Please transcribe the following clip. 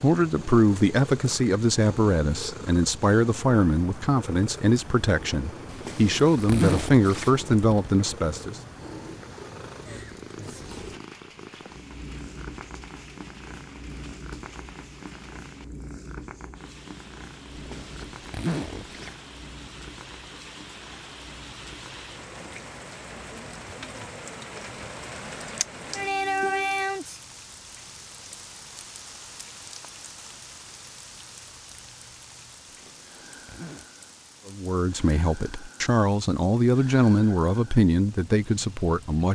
In order to prove the efficacy of this apparatus and inspire the firemen with confidence in its protection, he showed them that a finger first enveloped in asbestos. Words may help it. Charles and all the other gentlemen were of opinion that they could support a much